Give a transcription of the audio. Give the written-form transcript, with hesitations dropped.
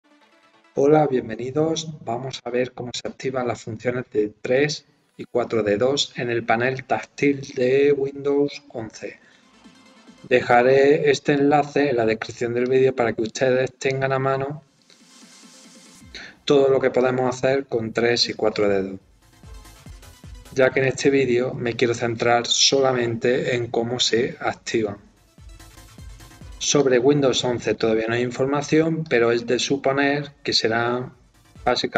Hola, bienvenidos. Vamos a ver cómo se activan las funciones de 3 y 4 dedos en el panel táctil de Windows 11. Dejaré este enlace en la descripción del vídeo para que ustedes tengan a mano todo lo que podemos hacer con 3 y 4 dedos, ya que en este vídeo me quiero centrar solamente en cómo se activan. Sobre Windows 11 todavía no hay información, pero es de suponer que serán básicamente